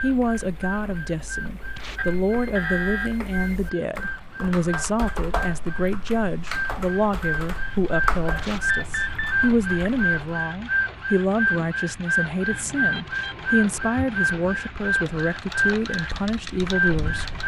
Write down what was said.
He was a God of destiny, the Lord of the living and the dead, and was exalted as the great judge, the lawgiver who upheld justice. He was the enemy of wrong. He loved righteousness and hated sin. He inspired his worshippers with rectitude and punished evildoers.